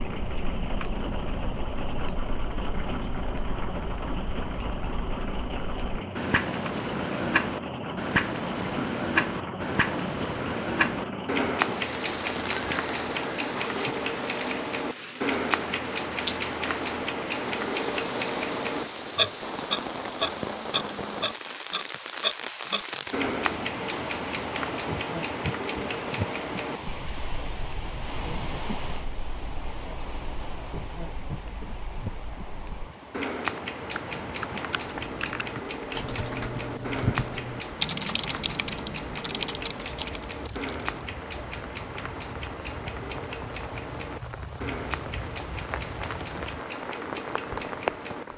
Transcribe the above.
(no speech)